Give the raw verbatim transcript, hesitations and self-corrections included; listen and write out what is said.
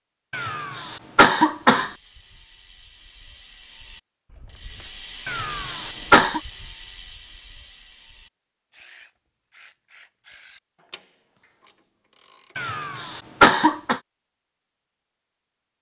(no speech)